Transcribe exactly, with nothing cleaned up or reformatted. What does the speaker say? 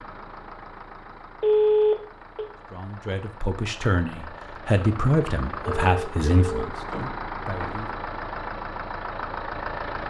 Strong dread of popish tyranny had deprived him of half his influence.